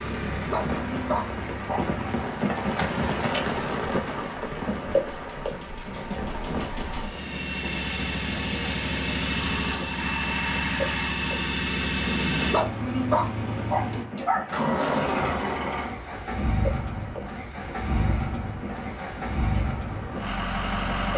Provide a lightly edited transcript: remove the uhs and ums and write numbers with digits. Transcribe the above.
(no speech)